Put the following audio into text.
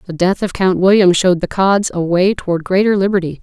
The death of Count William showed the Cods a way toward greater liberty.